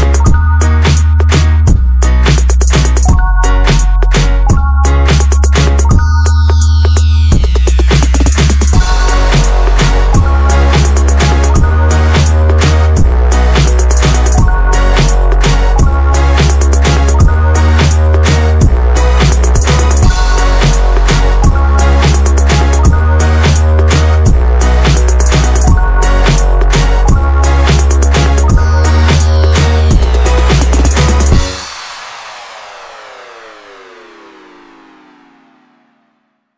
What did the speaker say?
(no speech)